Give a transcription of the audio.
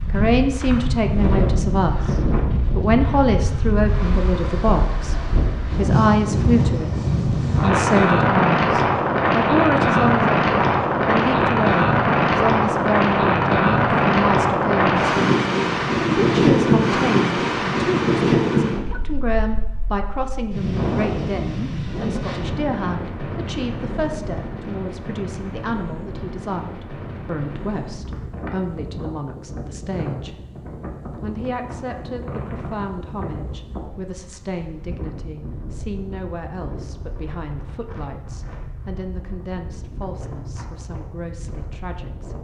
Karain seemed to take no notice of us, but when Hollis threw open the lid of the box, his eyes flew to it, and so did ours. I bore it as long as I could, then leaped away, as on this very night I leaped from Master Palin's creatures obtained Captain Graham, by crossing them with Great Dane and Scottish Deerhound, achieved the first step towards producing the animal that he desired. Turned west, only to the monarchs of the stage, and he accepted the profound homage with a sustained dignity seen nowhere else but behind the footlights and in the condensed falseness of some grossly tragic